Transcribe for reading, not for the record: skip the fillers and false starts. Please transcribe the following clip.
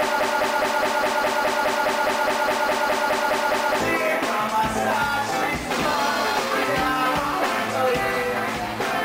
(no speech)